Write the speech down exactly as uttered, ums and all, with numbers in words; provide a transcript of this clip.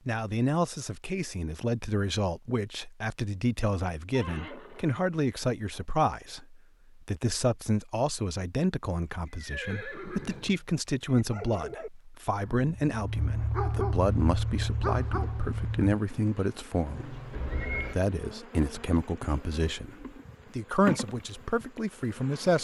Now, the analysis of casein has led to the result which, after the details I have given, can hardly excite your surprise, that this substance also is identical in composition with the chief constituents of blood, fibrin and albumin. The blood must be supplied to it perfect in everything but its form, that is, in its chemical composition, the occurrence of which is perfectly free from necessity.